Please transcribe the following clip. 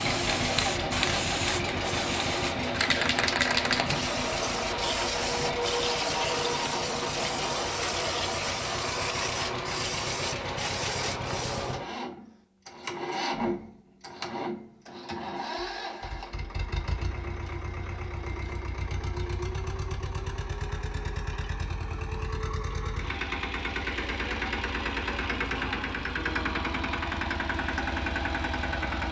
(no speech)